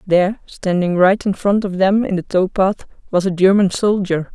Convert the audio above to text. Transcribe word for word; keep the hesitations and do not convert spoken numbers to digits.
There, standing right in front of them in the towpath, was a German soldier.